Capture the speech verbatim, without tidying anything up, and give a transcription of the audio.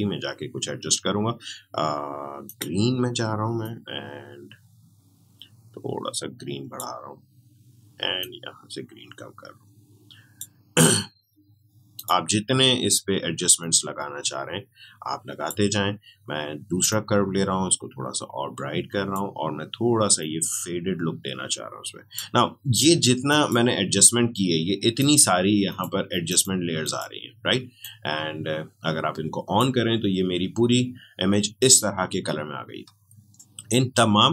में जाके कुछ एडजस्ट करूँगा। ग्रीन में जा रहा हूँ मैं एंड थोड़ा सा ग्रीन बढ़ा रहा हूँ एंड यहाँ से ग्रीन कम कर रहा हूँ। आप जितने इस पे एडजस्टमेंट्स लगाना चाह रहे हैं आप लगाते जाएं। मैं दूसरा कर्व ले रहा हूँ, इसको थोड़ा सा और ब्राइट कर रहा हूँ और मैं थोड़ा सा ये फेडेड लुक देना चाह रहा हूँ उसमें। नाउ ये जितना मैंने एडजस्टमेंट की है, ये इतनी सारी यहाँ पर एडजस्टमेंट लेयर्स आ रही हैं, राइट। एंड अगर आप इनको ऑन करें तो ये मेरी पूरी इमेज इस तरह के कलर में आ गई। इन तमाम